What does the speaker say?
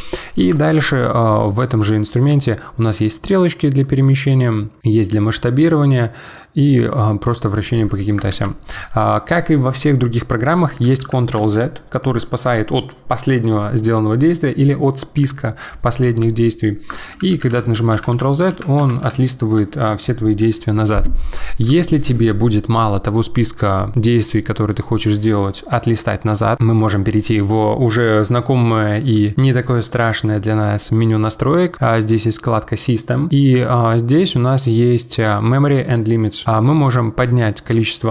И дальше в этом же инструменте у нас есть стрелочки для перемещения, есть для масштабирования и просто вращения по каким-то осям. Как и во всех других программах, есть Ctrl-Z, который спасает от последнего сделанного действия или от списка последних действий. И когда ты нажимаешь Ctrl-Z, он отлистывает все твои действия назад. Если тебе будет мало того списка действий, которые ты хочешь сделать, отлистать назад, мы можем перейти в уже знакомое и не такое страшное для нас меню настроек. Здесь есть вкладка System, и здесь у нас есть Memory and Limits. Мы можем поднять количество